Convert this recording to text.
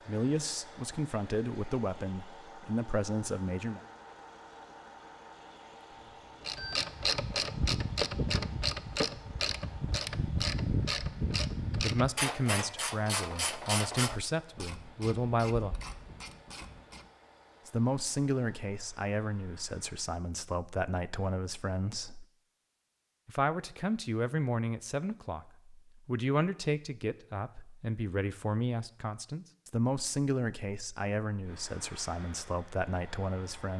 Milius was confronted with the weapon in the presence of Major Matt. It must be commenced gradually, almost imperceptibly, little by little. It's the most singular case I ever knew, said Sir Simon Slope that night to one of his friends. If I were to come to you every morning at 7 o'clock, would you undertake to get up and be ready for me? Asked Constance. It's the most singular case I ever knew, said Sir Simon Slope that night to one of his friends.